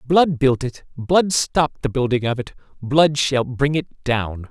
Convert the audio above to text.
Blood built it, blood stopped the building of it, blood shall bring it down.